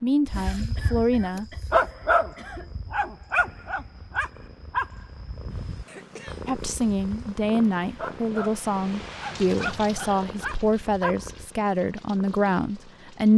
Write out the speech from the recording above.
Meantime, Florina... kept singing, day and night, her little song, "You, if I saw his poor feathers scattered on the ground," and